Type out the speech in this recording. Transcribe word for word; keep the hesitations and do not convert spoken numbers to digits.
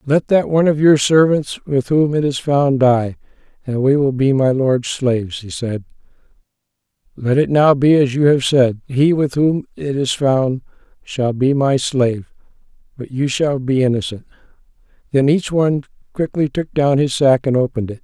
Let that one of your servants with whom it is found die, and we will be my lord's slaves, he said. Let it now be as you have said. He with whom it is found shall be my slave, but you shall be innocent. Then each one quickly took down his sack and opened it.